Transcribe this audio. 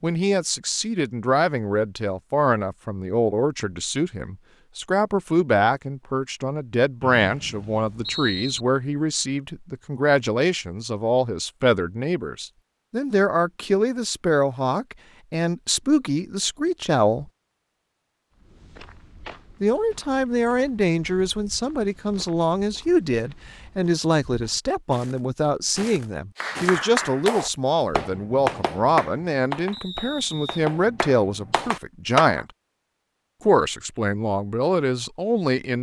When he had succeeded in driving Redtail far enough from the old orchard to suit him, Scrapper flew back and perched on a dead branch of one of the trees, where he received the congratulations of all his feathered neighbors. Then there are Killy the Sparrowhawk and Spooky the Screech Owl. The only time they are in danger is when somebody comes along as you did and is likely to step on them without seeing them. He was just a little smaller than Welcome Robin, and in comparison with him, Redtail was a perfect giant. Of course, explained Longbill, it is only in